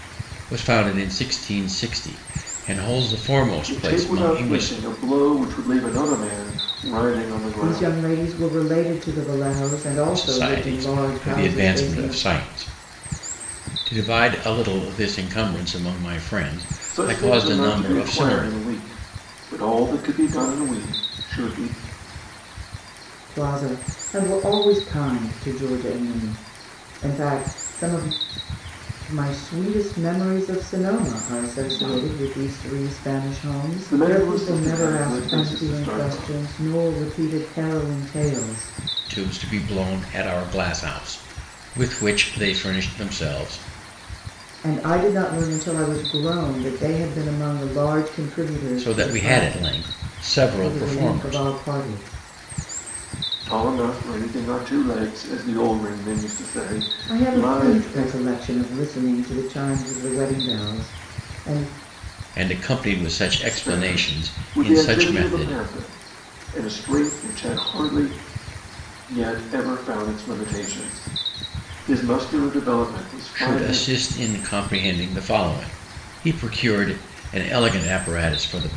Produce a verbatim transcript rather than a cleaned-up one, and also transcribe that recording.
was founded in sixteen sixty and holds the foremost place among English. A blow which would leave another man writhing on the ground. These young ladies were related to the Valleros and also lived in large houses for the advancement of science. To divide a little of this encumbrance among my friends, Such I caused a number of similar. In a week, but all that could be done in a week should be. Plaza, and were always kind to Georgia and me. In fact, some of my sweetest memories of Sonoma are associated with these three Spanish homes. The people never asked fancying questions, nor repeated harrowing tales. Tubes to be blown at our glass house, with which they furnished themselves. And I did not learn until I was grown that they had been among the large contributors. So that we had at length several performers. Of our party. Tall enough for anything on two legs, as the old ringmen used to say. I have a faint recollection of listening to the chimes of the wedding bells, and and accompanied with such explanations with in such method, and a strength which had hardly yet ever found its limitations. His muscular development was should assist in comprehending the following. He procured an elegant apparatus for the